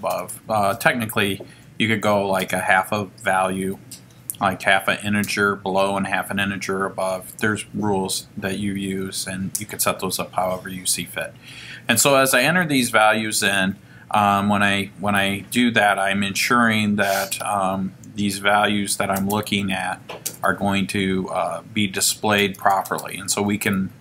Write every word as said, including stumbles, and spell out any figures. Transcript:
above. Uh, technically, you could go like a half a value, like half an integer below and half an integer above. There's rules that you use, and you can set those up however you see fit. And so as I enter these values in, um, when I when I do that, I'm ensuring that um, these values that I'm looking at are going to uh, be displayed properly. And so we can